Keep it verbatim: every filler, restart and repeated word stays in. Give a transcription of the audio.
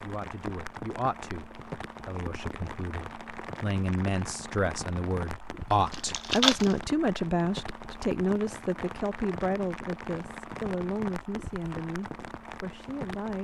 You ought to do it. You ought to, Alyosha concluded, laying immense stress on the word ought. I was not too much abashed to take notice that the Kelpie bridled at this, still alone with Missy and me, for she and I